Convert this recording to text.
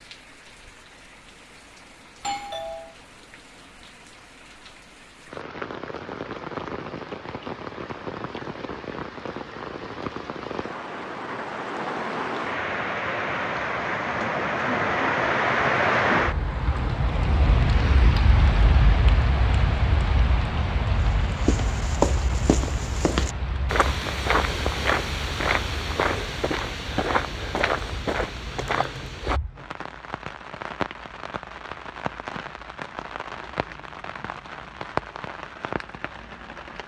(no speech)